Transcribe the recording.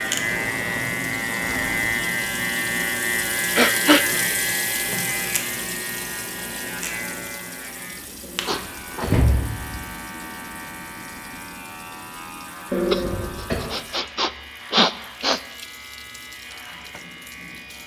(no speech)